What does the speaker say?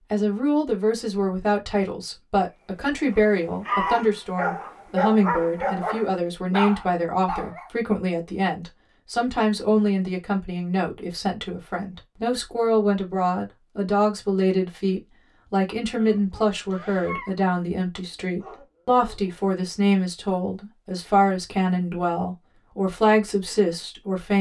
As a rule, the verses were without titles, but A Country Burial, A Thunderstorm, The Hummingbird, and a few others were named by their author, frequently at the end, sometimes only in the accompanying note if sent to a friend. No squirrel went abroad, a dog's belated feet, like intermittent plush were heard adown the empty street. Lofty, for this name is told, as far as cannon dwell, or flag subsist, or fame